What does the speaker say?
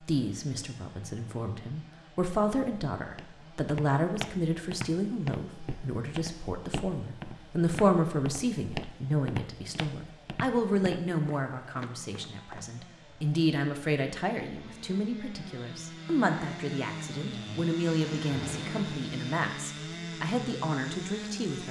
These, Mr. Robinson informed him, were father and daughter, that the latter was committed for stealing a loaf in order to support the former, and the former for receiving it, knowing it to be stolen. I will relate no more of our conversation at present. Indeed, I am afraid I tire you with too many particulars. A month after the accident, when Amelia began to see company in a mask, I had the honor to drink tea with her